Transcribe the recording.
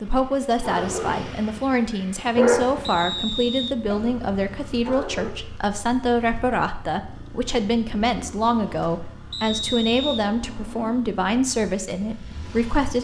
The Pope was thus satisfied, and the Florentines, having so far completed the building of their cathedral church of Santa Reparata, which had been commenced long ago, as to enable them to perform divine service in it, requested